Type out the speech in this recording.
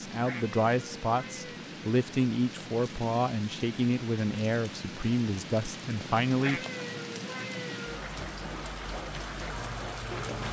out the driest spots, lifting each forepaw and shaking it with an air of supreme disgust, and finally